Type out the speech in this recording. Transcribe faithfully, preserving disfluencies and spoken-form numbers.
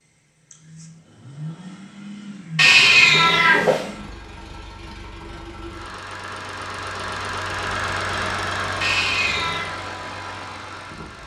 (no speech)